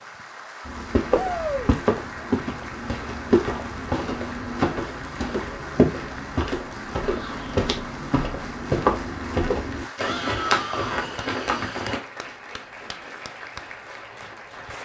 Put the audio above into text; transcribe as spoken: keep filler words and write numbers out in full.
(no speech)